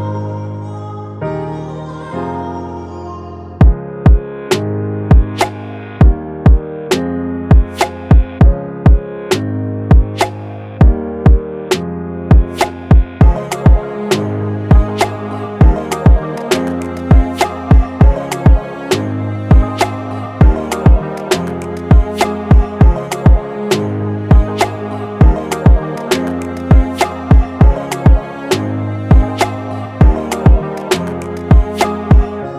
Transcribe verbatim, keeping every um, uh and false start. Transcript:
(no speech)